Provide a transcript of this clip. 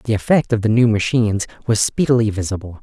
The effect of the new machines was speedily visible.